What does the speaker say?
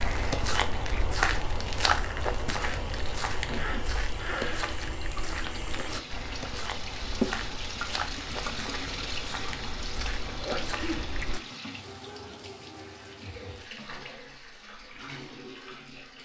(no speech)